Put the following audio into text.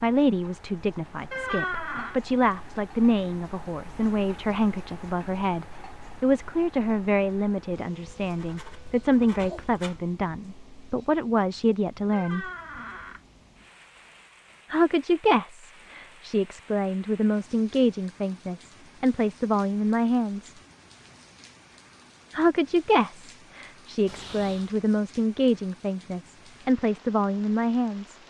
My lady was too dignified to skip, but she laughed like the neighing of a horse and waved her handkerchief above her head. It was clear to her very limited understanding that something very clever had been done, but what it was she had yet to learn. "How could you guess?" she exclaimed with a most engaging frankness, and placed the volume in my hands. "How could you guess?" she exclaimed with a most engaging frankness, and placed the volume in my hands.